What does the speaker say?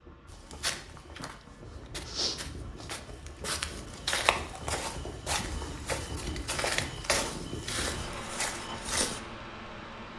(no speech)